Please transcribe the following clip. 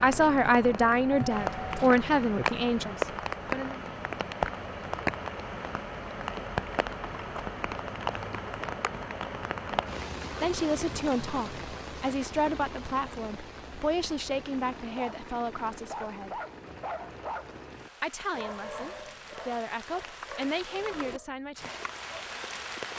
I saw her either dying or dead, or in heaven with the angels. Then she listened to him talk, as he strode about the platform, boyishly shaking back the hair that fell across his forehead. "Italian lesson," the other echoed, "and then came in here to sign my check."